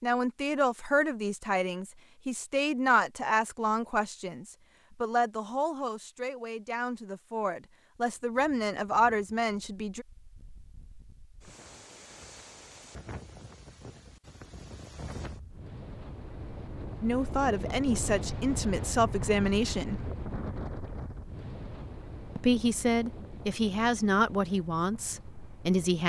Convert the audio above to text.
Now when Theodulf heard of these tidings, he stayed not to ask long questions, but led the whole host straightway down to the ford, lest the remnant of Otter's men should be no thought of any such intimate self-examination. He said, if he has not what he wants, and is he